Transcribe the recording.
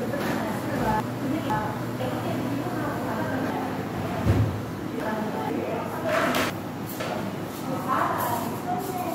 (no speech)